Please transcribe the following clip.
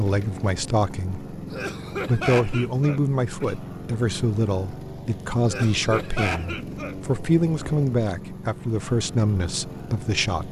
the leg of my stocking, but though he only moved my foot ever so little, it caused me sharp pain, for feeling was coming back after the first numbness of the shot.